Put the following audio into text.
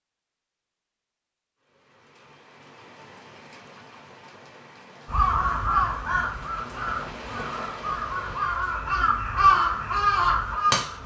(no speech)